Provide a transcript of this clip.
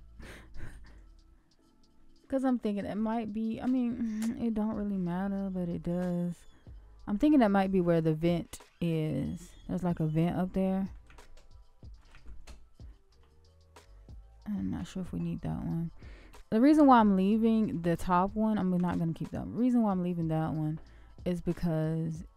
Because I'm thinking it might be, I mean, it don't really matter, but it does. I'm thinking that might be where the vent is. There's like a vent up there. I'm not sure if we need that one. The reason why I'm leaving the top one, I'm not going to keep that. The reason why I'm leaving that one is because